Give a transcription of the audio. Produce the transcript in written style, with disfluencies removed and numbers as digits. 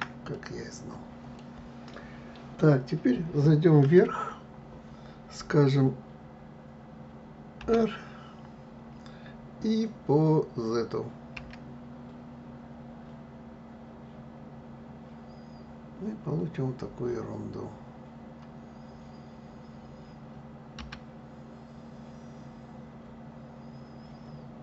как я и знал. Так, теперь зайдем вверх, скажем R и по Z. И получим вот такую ерунду.